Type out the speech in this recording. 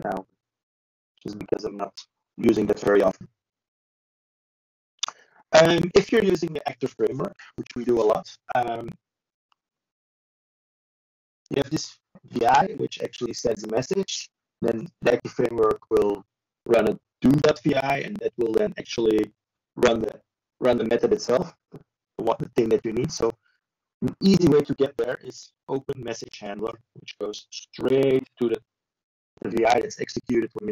now, just because I'm not using that very often. If you're using the Active Framework, which we do a lot, you have this VI, which actually sends a message. Then the Active Framework will run a do.vi, and that will then actually run the method itself, the thing that you need. So an easy way to get there is open message handler, which goes straight to the VI that's executed when you